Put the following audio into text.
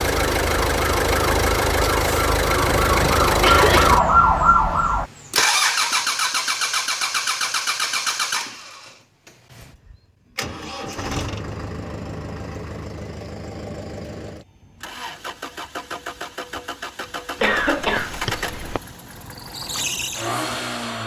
(no speech)